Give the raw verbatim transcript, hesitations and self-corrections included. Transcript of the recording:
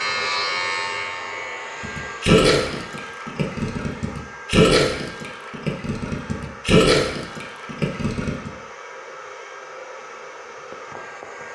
(no speech)